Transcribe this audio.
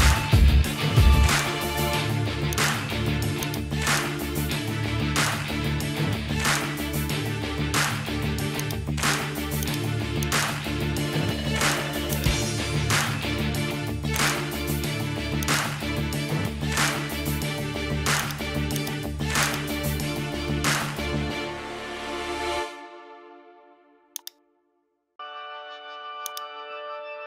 (no speech)